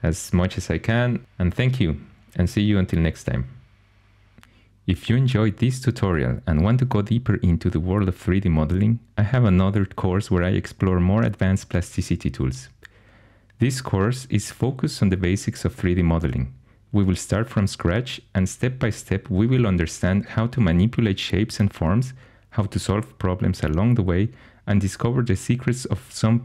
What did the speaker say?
as much as I can, and thank you, and see you until next time. If you enjoyed this tutorial and want to go deeper into the world of 3D modeling, I have another course where I explore more advanced plasticity tools. This course is focused on the basics of 3D modeling. We will start from scratch, and step by step we will understand how to manipulate shapes and forms, how to solve problems along the way, and discover the secrets of some